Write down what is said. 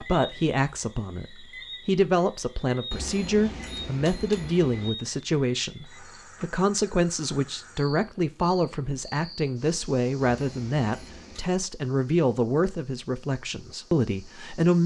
but he acts upon it. He develops a plan of procedure, a method of dealing with the situation. The consequences which directly follow from his acting this way rather than that test and reveal the worth of his reflections, and